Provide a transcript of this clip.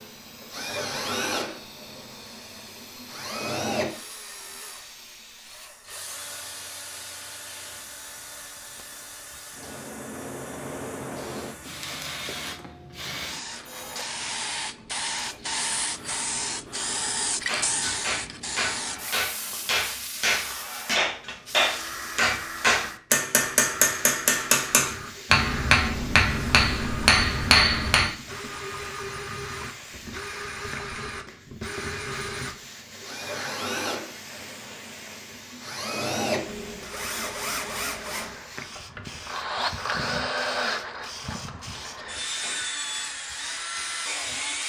(no speech)